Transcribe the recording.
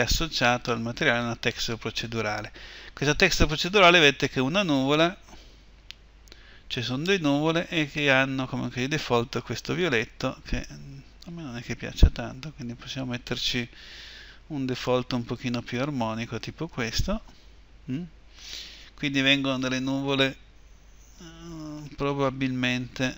associato al materiale una texture procedurale. Questa texture procedurale vedete che è una nuvola, ci sono due nuvole e che hanno come di default questo violetto che a me non è che piaccia tanto, quindi possiamo metterci un default un pochino più armonico tipo questo. Quindi vengono delle nuvole probabilmente